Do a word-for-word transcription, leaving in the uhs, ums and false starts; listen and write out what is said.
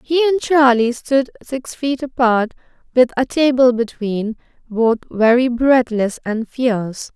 He and Charlie stood six feet apart, with a table between, both very breathless and fierce.